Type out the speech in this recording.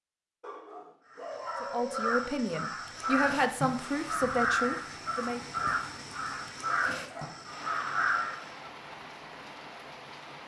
To alter your opinion. You have had some proofs of their truth?